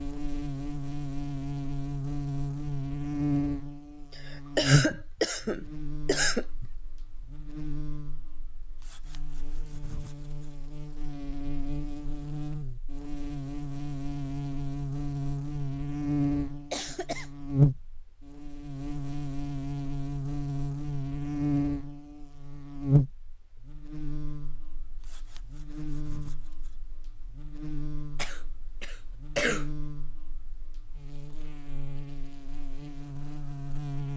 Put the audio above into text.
(no speech)